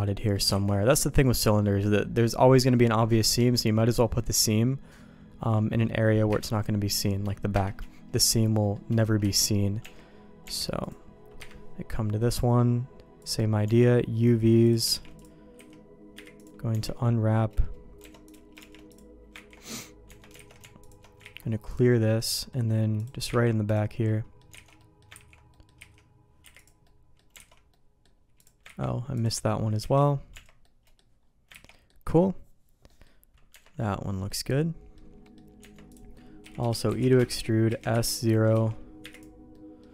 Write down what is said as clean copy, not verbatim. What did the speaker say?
here somewhere. That's the thing with cylinders, that there's always going to be an obvious seam, so you might as well put the seam in an area where it's not going to be seen, like the back. The seam will never be seen. So I come to this one, same idea, UVs, going to unwrap, going to clear this, and then just right in the back here. Oh, I missed that one as well. Cool. That one looks good. Also, E to extrude S0.